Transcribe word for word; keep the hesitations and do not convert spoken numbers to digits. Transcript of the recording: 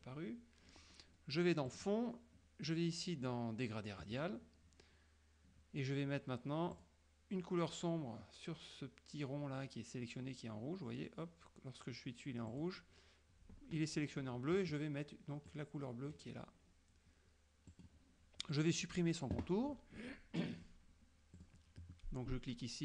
apparu. Je vais dans Fond, je vais ici dans Dégradé radial, et je vais mettre maintenant une couleur sombre sur ce petit rond là qui est sélectionné, qui est en rouge. Vous voyez, hop, lorsque je suis dessus, il est en rouge. Il est sélectionné en bleu, et je vais mettre donc la couleur bleue qui est là. Je vais supprimer son contour. Donc je clique ici.